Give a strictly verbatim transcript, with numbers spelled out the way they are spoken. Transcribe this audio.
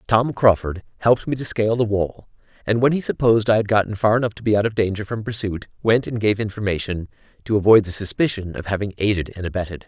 Tom Crawford helped me to scale the wall, and when he supposed I had gotten far enough to be out of danger from pursuit, went and gave information to avoid the suspicion of having aided and abetted.